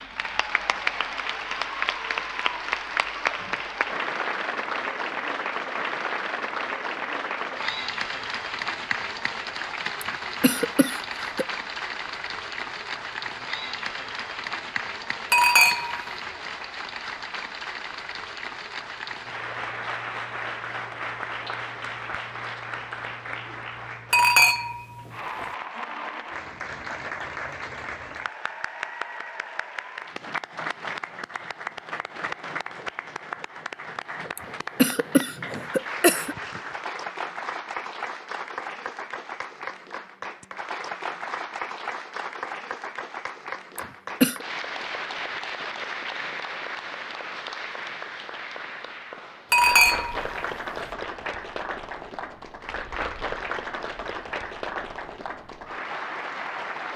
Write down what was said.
(no speech)